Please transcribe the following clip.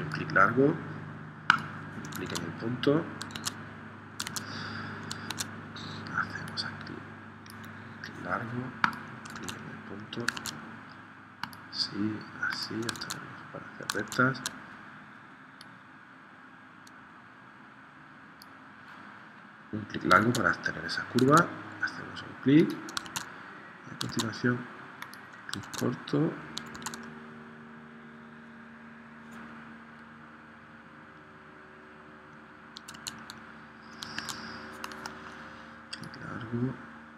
un clic largo, un clic en el punto, hacemos aquí un clic largo, un clic en el punto, así, así, hasta para hacer rectas. Un clic largo para tener esa curva, hacemos un clic, y a continuación clic corto, clic largo,